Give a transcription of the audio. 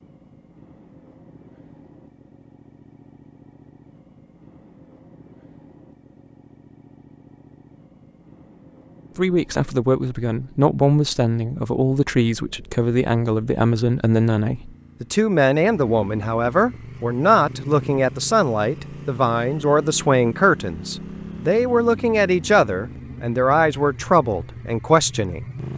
3 weeks after the work was begun, not one was standing of all the trees which had covered the angle of the Amazon and the Nanay. The 2 men and the woman, however, were not looking at the sunlight, the vines, or the swaying curtains. They were looking at each other, and their eyes were troubled and questioning.